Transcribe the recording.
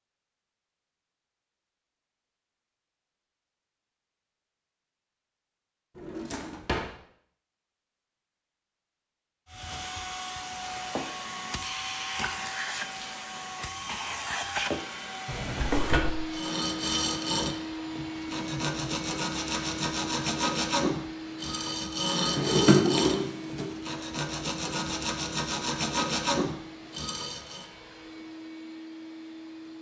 (no speech)